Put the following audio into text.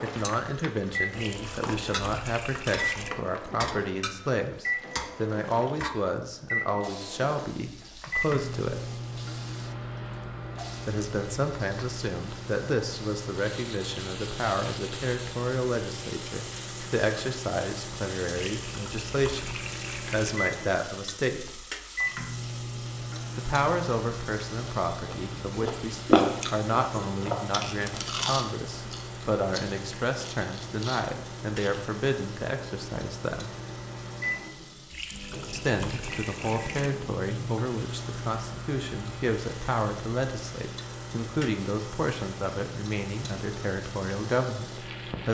if non-intervention means that we shall not have protection for our property in slaves then I always was and always shall be opposed to it. It has been sometimes assumed that this was the recognition of the power of the territorial legislature to exercise plenary legislation as might that of a state. The powers over person and property of which we speak are not only not granted to Congress, but are in express terms denied, and they are forbidden to exercise them. Extend to the whole territory over which the Constitution gives it power to legislate, including those portions of it remaining under territorial government,